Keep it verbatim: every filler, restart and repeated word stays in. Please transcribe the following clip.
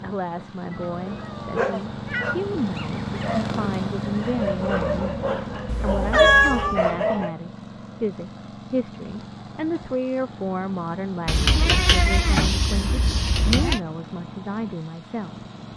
Alas, my boy, said he, human knowledge is confined within very narrow limits, and when I was counseling mathematics, physics, history, and the three or four modern languages that I found acquainted, you know as much as I do myself.